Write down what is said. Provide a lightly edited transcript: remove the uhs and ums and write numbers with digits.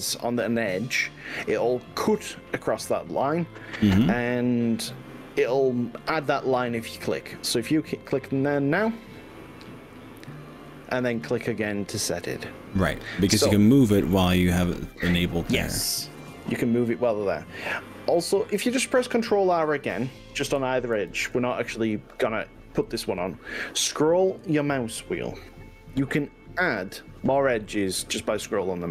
on an edge, it'll cut across that line, and it'll add that line if you click. So if you click there now, and then click again to set it. Right, because you can move it while you have it enabled there. Yes, you can move it while they're there. Also, if you just press Control-R again, just on either edge, we're not actually gonna put this one on. Scroll your mouse wheel. You can add more edges just by scrolling them.